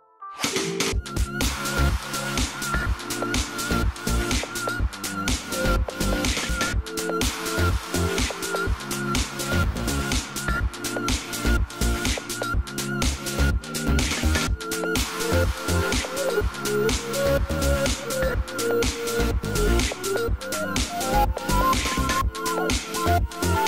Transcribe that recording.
(no speech)